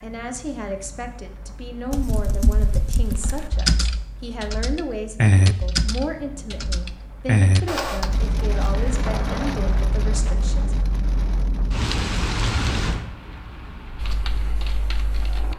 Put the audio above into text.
and as he had expected to be no more than one of the king's subjects, he had learned the ways of the people more intimately than he could have done if he had always been undone with the restrictions.